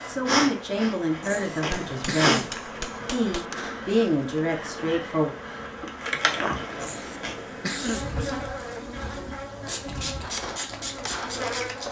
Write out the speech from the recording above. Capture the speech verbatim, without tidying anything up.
So when the Chamberlain heard of the hunter's wrath, he, being a direct, straightforward,